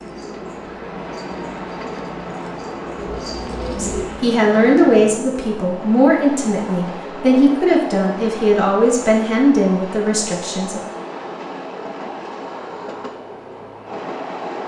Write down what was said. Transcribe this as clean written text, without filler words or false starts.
He had learned the ways of the people more intimately than he could have done if he had always been hemmed in with the restrictions of